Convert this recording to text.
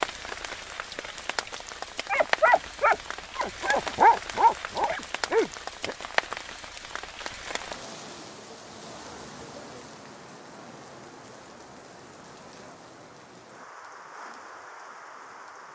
(no speech)